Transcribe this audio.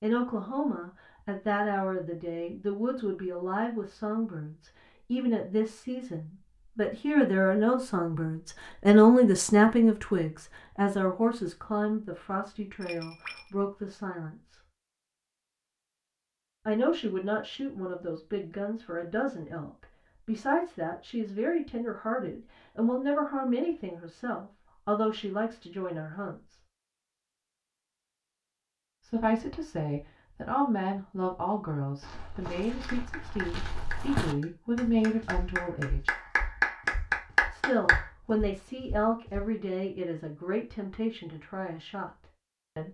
In Oklahoma, at that hour of the day, the woods would be alive with songbirds, even at this season. But here there are no songbirds, and only the snapping of twigs, as our horses climbed the frosty trail, broke the silence. I know she would not shoot one of those big guns for a dozen elk. Besides that, she is very tender-hearted, and will never harm anything herself, although she likes to join our hunts. Suffice it to say that all men love all girls, the maid of sweet 16 equally with a maid of untold age. Still, when they see elk every day, it is a great temptation to try a shot.